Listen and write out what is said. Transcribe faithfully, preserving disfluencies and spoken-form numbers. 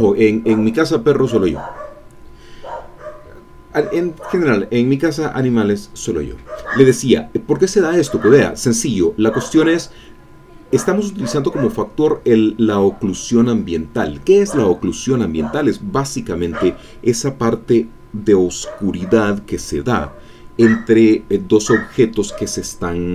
En, en mi casa perros solo yo. En general, en mi casa animales solo yo. Le decía, ¿por qué se da esto? Pues vea, sencillo, la cuestión es, estamos utilizando como factor el, la oclusión ambiental. ¿Qué es la oclusión ambiental? Es básicamente esa parte de oscuridad que se da entre eh, dos objetos que se están